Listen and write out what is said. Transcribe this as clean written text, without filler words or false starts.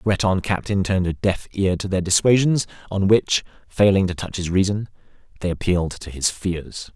Breton captain turned a deaf ear to their dissuasions, on which, failing to touch his reason, they appealed to his fears.